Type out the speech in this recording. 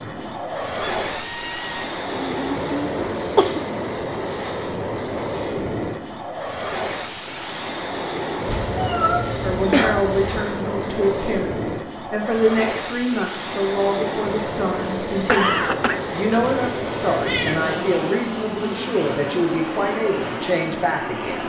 Or when Harold returned home to his parents. And for the next 3 months the wall before the storm continued. You know enough to start, and I feel reasonably sure that you will be quite able to change back again.